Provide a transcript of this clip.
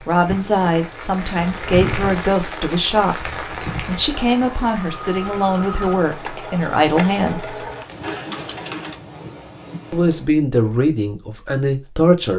Robin's eyes sometimes gave her a ghost of a shock when she came upon her sitting alone with her work in her idle hands. Always been the reading of any torture